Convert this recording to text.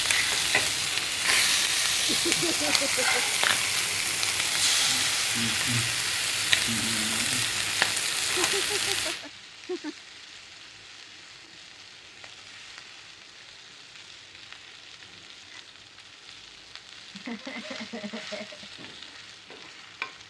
(no speech)